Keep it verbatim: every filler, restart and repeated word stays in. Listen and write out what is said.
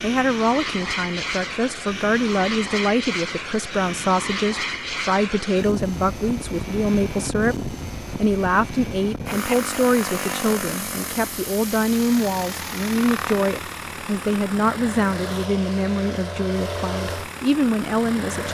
They had a rollicking time at breakfast, for Gardy Lud was delighted with the crisp brown sausages, fried potatoes and buckwheats with real maple syrup, and he laughed and ate and told stories with the children and kept the old dining room walls ringing with joy as they had not resounded within the memory of Julia Cloud. Even when Ellen was a